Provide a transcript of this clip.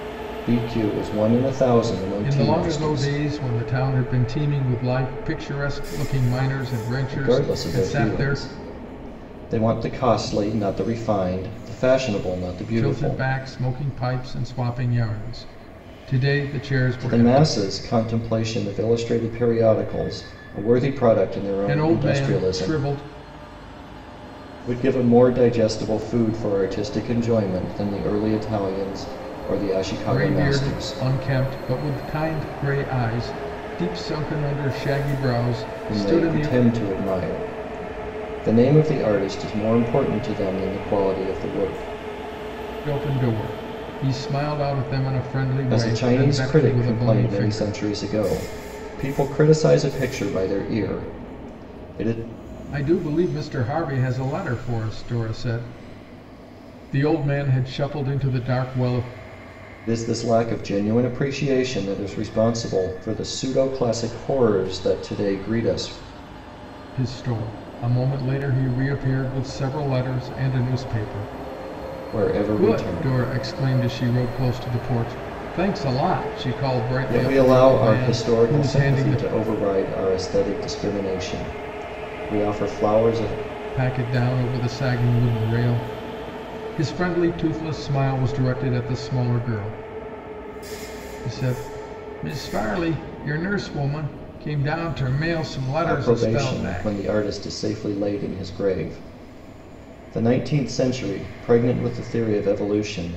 BQ was 1 in 1,000 among teenagers. In the long ago days when the town had been teeming with life, picturesque-looking miners and ranchers had sat there. They want the costly, not the refined, the fashionable, not the beautiful. Tilted back, smoking pipes, and swapping yarns. Today, the chairs were empty. To the masses, contemplation of illustrated periodicals, a worthy product in their own industrialism, shriveled, would give a more digestible food for artistic enjoyment than the early Italians or the Ashikaga masters. Unkempt, but with kind gray eyes, deep sunken under shaggy brows, stood in the pretend to admire. The name of the artist is more important to them than the quality of the work. Open door. He smiled out at them in a friendly way. As a Chinese critic complained many centuries ago, people criticize a picture by their ear. I do believe Mr. Harvey has a letter for us, Dora said. The old man had shuffled into the dark well of... It is this lack of genuine appreciation that is responsible for the pseudo-classic horrors that today greet us. His store. A moment later he reappeared with several letters and a newspaper. Wherever we turn. Dora exclaimed as she rode close to the porch. Thanks a lot, she called brightly. Yet we allow our historical sympathy to override our aesthetic discrimination. We offer flowers and pack it down over the sagging wooden rail. His friendly, toothless smile was directed at the smaller girl. He said, Miss Farley, your nursewoman, came down to mail some letters and spell back. When the artist is safely laid in his grave. The 19th century, pregnant with the theory of evolution,